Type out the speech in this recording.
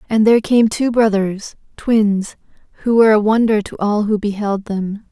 And there came 2 brothers, twins, who were a wonder to all who beheld them.